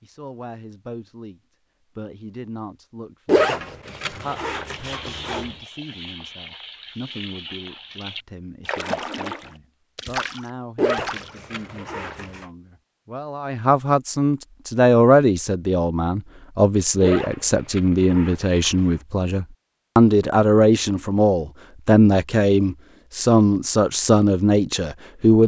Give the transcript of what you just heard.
He saw where his boat leaked, but he did not look further, perhaps purposely deceiving himself. Nothing would be left him if he went straight on it. But now he could deceive himself no longer. "Well, I have had some today already," said the old man, obviously accepting the invitation with pleasure. Commanded adoration from all. Then there came some such son of nature, who would